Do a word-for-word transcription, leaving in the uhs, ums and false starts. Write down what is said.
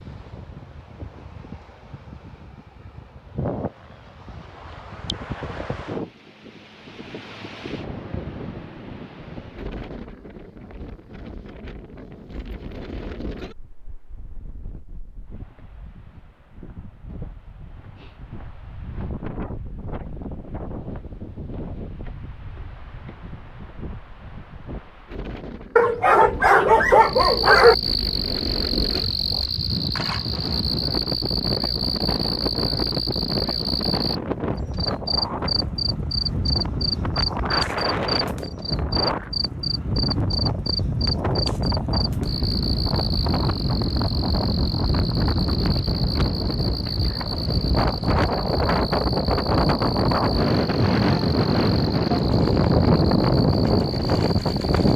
(no speech)